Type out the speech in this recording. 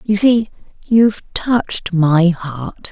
You see, you've touched my heart.